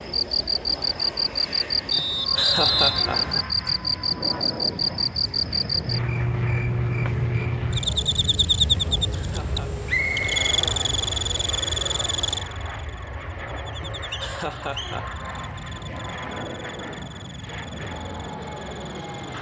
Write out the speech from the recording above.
(no speech)